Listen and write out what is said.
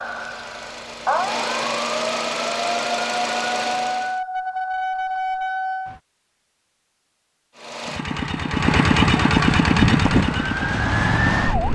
(no speech)